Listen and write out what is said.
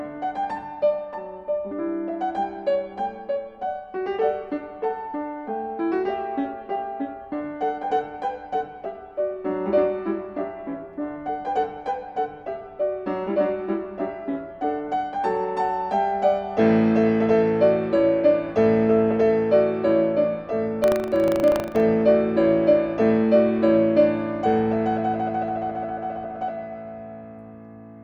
(no speech)